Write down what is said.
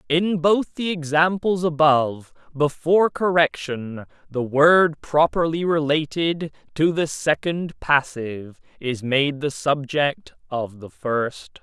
In both the examples above, before correction, the word properly related to the second passive is made the subject of the first.